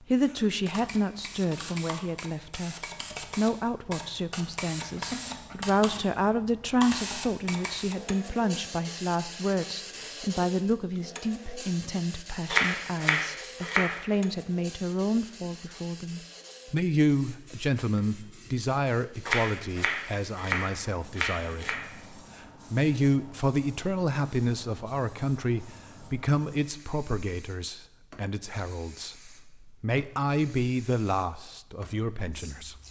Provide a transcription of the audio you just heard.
Hitherto she had not stirred from where he had left her. No outward circumstances had roused her out of the trance of thought in which she had been plunged by his last words and by the look of his deep, intent, passionate eyes, as their flames had made her own fall before them. May you, gentlemen, desire equality as I myself desire it. May you, for the eternal happiness of our country, become its propagators and its heralds. May I be the last of your pensioners.